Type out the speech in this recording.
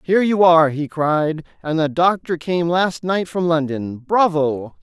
"Here you are," he cried, "and the doctor came last night from London. Bravo!"